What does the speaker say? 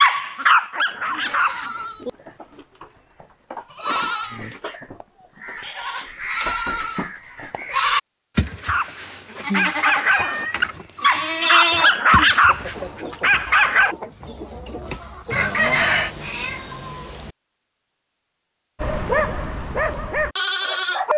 (no speech)